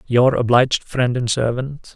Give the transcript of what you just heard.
Your obliged friend and servant,